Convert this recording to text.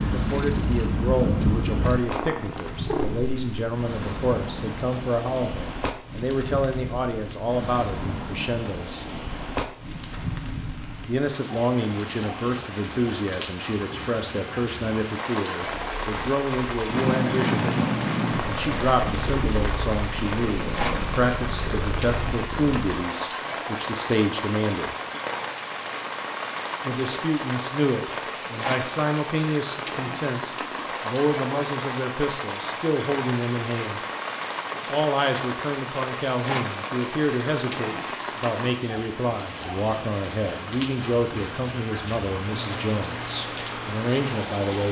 purported to be a grove to which a party of picnickers, the ladies and gentlemen of the chorus, had come for a holiday, and they were telling the audience all about it in crescendos. The innocent longing which in a burst of enthusiasm she had expressed that first night at the theater was growing into a real ambition in her, and she dropped the simple old song she knew to practice the detestable tune ditties which the stage demanded. The disputants knew it, and by simultaneous consent lowered the muzzles of their pistols, still holding them in hand. All eyes were turned upon Calhoun, who appeared to hesitate about making a reply. He walked on ahead, leaving Joe to accompany his mother and Mrs. Jones. An arrangement, by the way,